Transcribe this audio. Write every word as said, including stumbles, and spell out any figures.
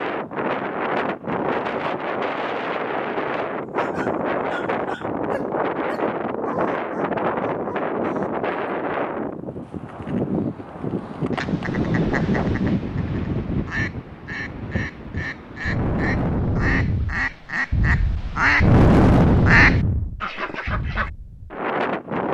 (no speech)